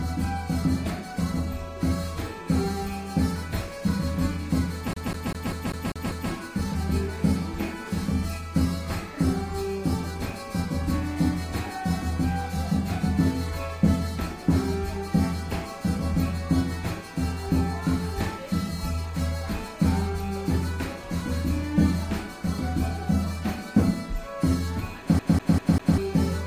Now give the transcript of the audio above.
(no speech)